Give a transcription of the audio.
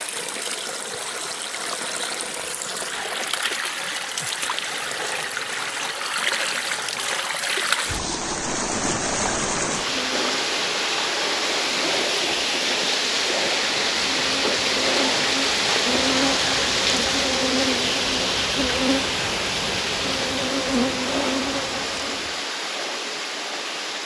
(no speech)